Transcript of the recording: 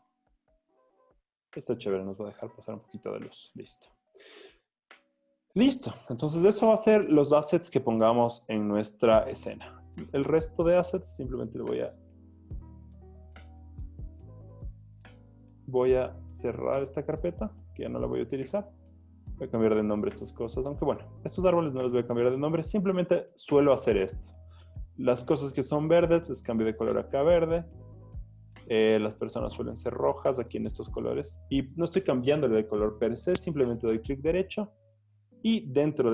Está chévere, nos va a dejar pasar un poquito de luz. Listo. Listo. Entonces, eso va a ser los assets que pongamos en nuestra escena. El resto de assets simplemente voy a cerrar esta carpeta, que ya no la voy a utilizar. Voy a cambiar de nombre estas cosas, aunque bueno, estos árboles no los voy a cambiar de nombre, simplemente suelo hacer esto. Las cosas que son verdes, les cambio de color acá a verde. Las personas suelen ser rojas aquí en estos colores. Y no estoy cambiándole de color per se, simplemente doy clic derecho. Y dentro